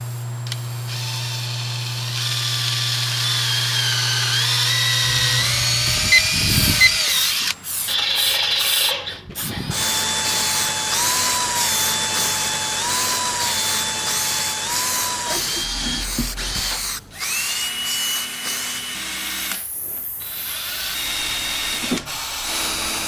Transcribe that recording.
(no speech)